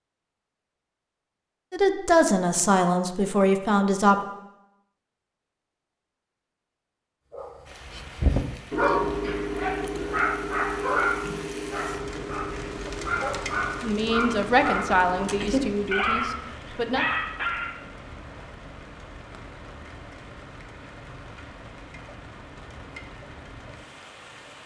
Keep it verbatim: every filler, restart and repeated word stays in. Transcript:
Did a dozen asylums before he found his op- means of reconciling these two duties, but not...